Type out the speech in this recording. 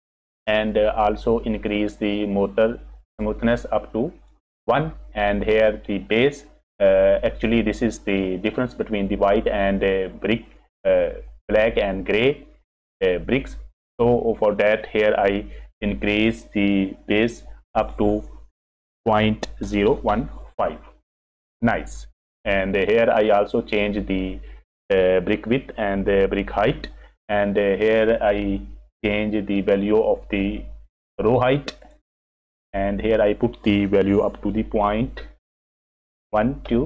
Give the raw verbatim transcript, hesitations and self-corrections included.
and uh, also increase the motor smoothness up to one. And here the base, uh, actually this is the difference between the white and uh, brick, uh, black and gray uh, bricks. So for that, here I increase the base up to zero point zero one five. Nice. And uh, here I also change the uh, brick width and the brick height, and uh, here I change the value of the row height, and here I put the value up to the point one two